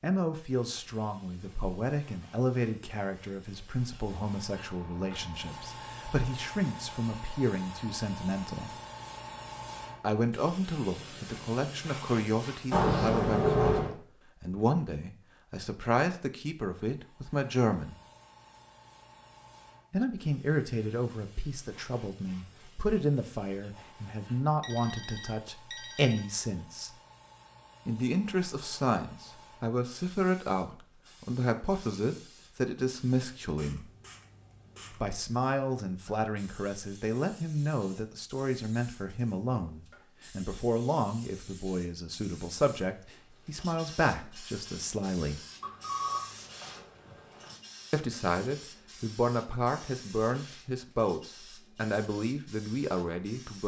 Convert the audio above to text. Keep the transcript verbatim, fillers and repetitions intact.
Emo feels strongly the poetic and elevated character of his principal homosexual relationships, but he shrinks from appearing too sentimental. I went on to look at the collection of curiosities in Heidelberg Castle, and one day I surprised the keeper of it with my German. Then I became irritated over a piece that troubled me, put it in the fire, and have not wanted to touch any since. In the interest of science, I vociferate out on the hypothesis that it is masculine. By smiles and flattering caresses they let him know that the stories are meant for him alone, and before long, if the boy is a suitable subject, he smiles back just as slyly. I've decided that Bonaparte has burned his boats, and I believe that we are ready to burn